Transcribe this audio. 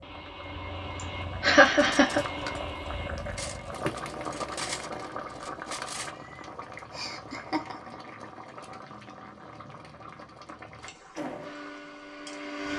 (no speech)